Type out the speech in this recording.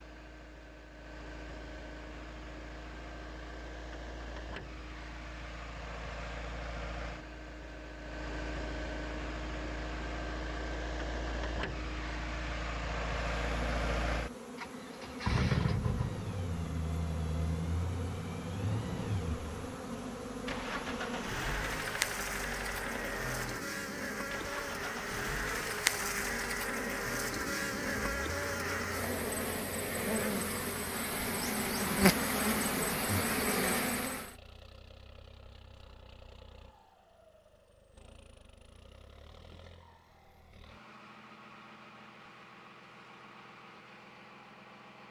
(no speech)